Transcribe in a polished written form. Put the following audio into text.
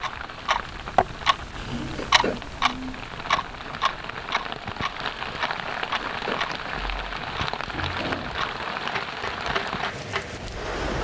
(no speech)